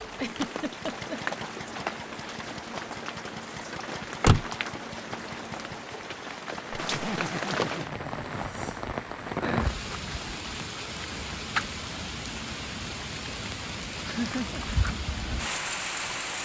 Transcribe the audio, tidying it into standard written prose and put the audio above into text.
(no speech)